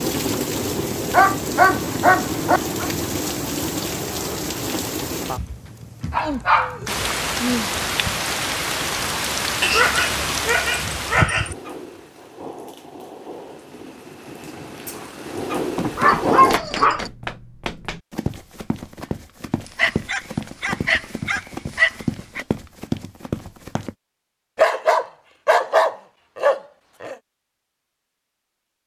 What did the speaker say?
(no speech)